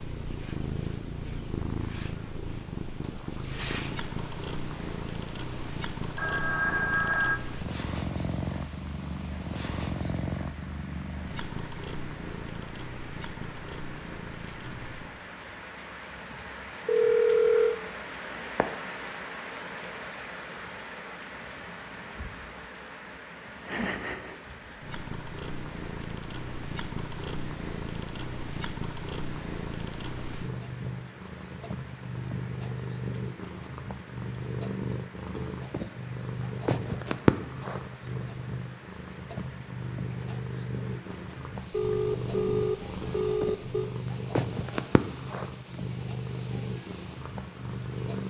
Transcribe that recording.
(no speech)